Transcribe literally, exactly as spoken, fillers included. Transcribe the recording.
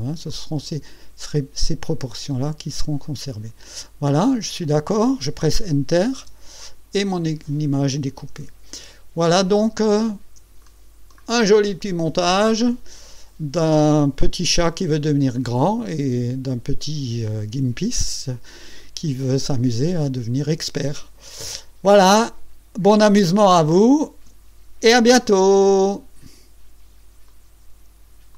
Hein, ce seront ces, ces proportions-là qui seront conservées. Voilà, je suis d'accord, je presse Enter et mon image est découpée. Voilà donc euh, un joli petit montage d'un petit chat qui veut devenir grand et d'un petit euh, Gimpis qui veut s'amuser à devenir expert. Voilà, bon amusement à vous et à bientôt.